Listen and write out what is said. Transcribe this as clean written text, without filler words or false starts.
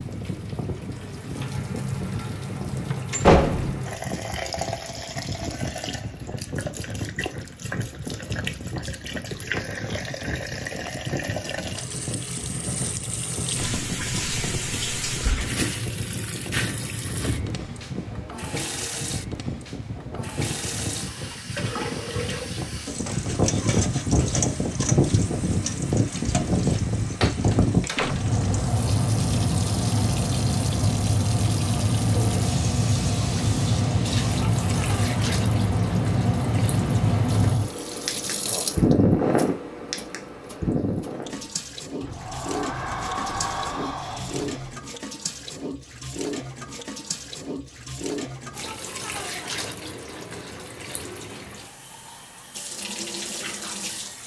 (no speech)